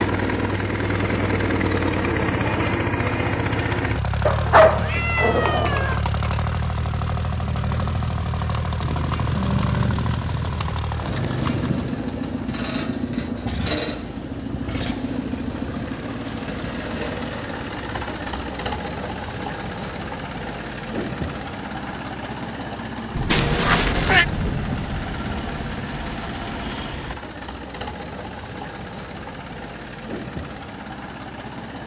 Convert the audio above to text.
(no speech)